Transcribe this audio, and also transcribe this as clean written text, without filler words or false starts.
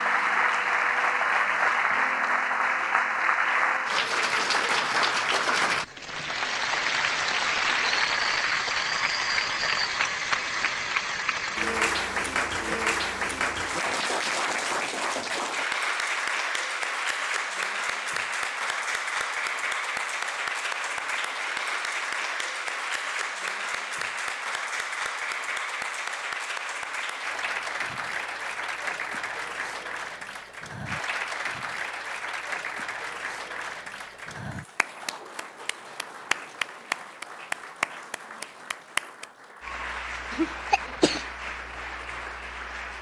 (no speech)